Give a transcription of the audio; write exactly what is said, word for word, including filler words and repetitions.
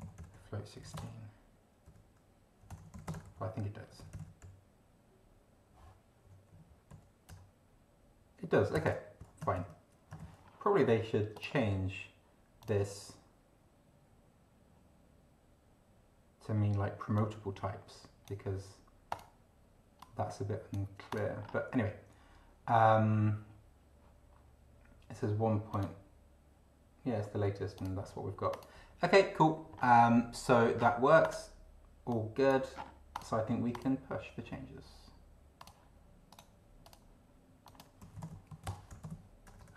float sixteen. Well, I think it does. It does, okay, fine. Probably they should change this to mean like promotable types, because that's a bit unclear. But anyway, um, it says one point, yeah, it's the latest and that's what we've got. Okay, cool. Um, so that works, all good. So I think we can push the changes.